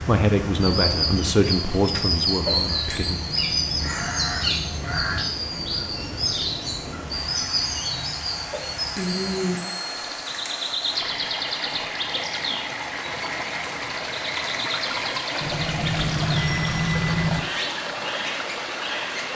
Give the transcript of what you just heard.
My headache was no better, and the surgeon paused from his work long enough to give me permission.